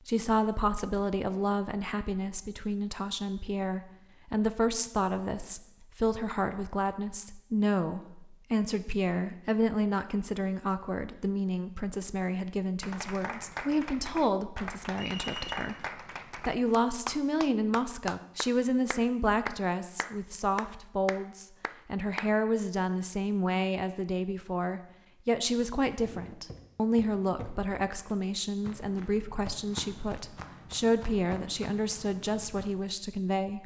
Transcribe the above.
She saw the possibility of love and happiness between Natasha and Pierre, and the first thought of this filled her heart with gladness. "No," answered Pierre, evidently not considering awkward the meaning Princess Mary had given to his words. "We have been told," Princess Mary interrupted her, "that you lost 2 million in Moscow." She was in the same black dress with soft folds, and her hair was done the same way as the day before, yet she was quite different. Only her look, but her exclamations and the brief questions she put showed Pierre that she understood just what he wished to convey.